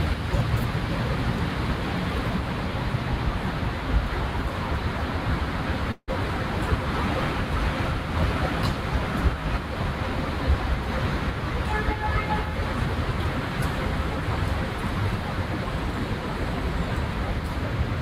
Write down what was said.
(no speech)